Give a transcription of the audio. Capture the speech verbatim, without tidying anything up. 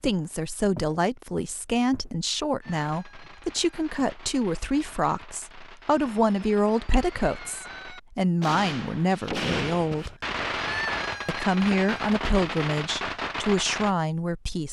Things are so delightfully scant and short now that you can cut two or three frocks out of one of your old petticoats, and mine were never very old. I come here on a pilgrimage to a shrine where peace